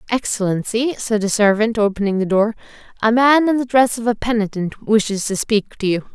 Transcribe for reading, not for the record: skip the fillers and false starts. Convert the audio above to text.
"Excellency," said the servant, opening the door, "a man in the dress of a penitent wishes to speak to you."